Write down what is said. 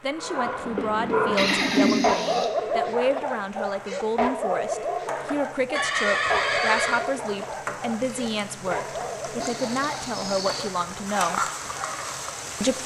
Then she went through broad fields of yellow grain that waved around her like a golden forest. Here crickets chirped, grasshoppers leaped, and busy ants worked, but they could not tell her what she longed to know.